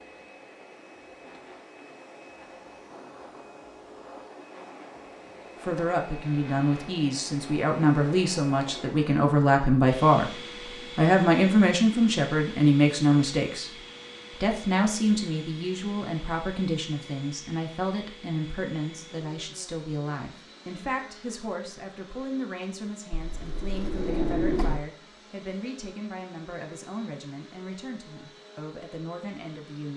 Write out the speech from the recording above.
Further up, it can be done with ease, since we outnumber Lee so much that we can overlap him by far. I have my information from Shepard, and he makes no mistakes. Death now seemed to me the usual and proper condition of things, and I felt it an impertinence that I should still be alive. In fact, his horse, after pulling the reins from his hands and fleeing from the Confederate fire, had been retaken by a member of his own regiment and returned to him, at the northern end of the Union.